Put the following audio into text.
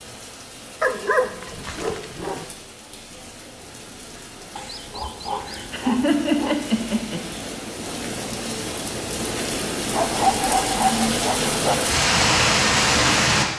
(no speech)